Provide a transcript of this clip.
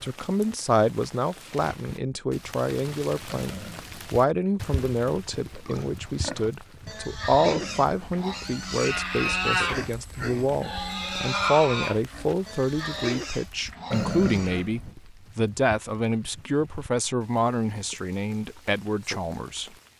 circumbent side was now flattened into a triangular plane, widening from the narrow tip in which we stood to all of 500 feet where its base rested against the wall, and falling at a full 30-degree pitch. Including, maybe, the death of an obscure professor of modern history named Edward Chalmers.